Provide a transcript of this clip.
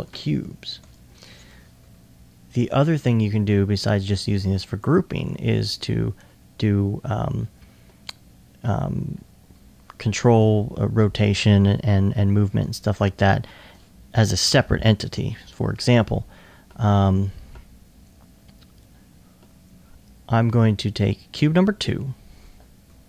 cubes. The other thing you can do besides just using this for grouping is to do control rotation and movement and stuff like that as a separate entity. For example, I'm going to take cube number 2